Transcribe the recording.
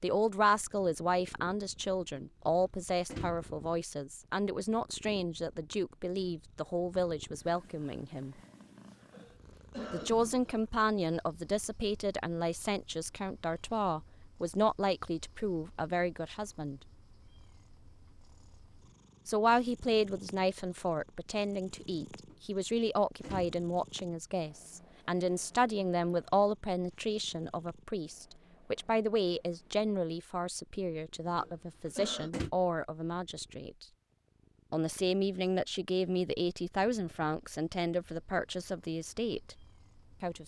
The old rascal, his wife, and his children all possessed powerful voices, and it was not strange that the Duke believed the whole village was welcoming him. The chosen companion of the dissipated and licentious Count d'Artois was not likely to prove a very good husband. So while he played with his knife and fork, pretending to eat, he was really occupied in watching his guests, and in studying them with all the penetration of a priest, which, by the way, is generally far superior to that of a physician or of a magistrate. On the same evening that she gave me the 80,000 francs intended for the purchase of the estate, out of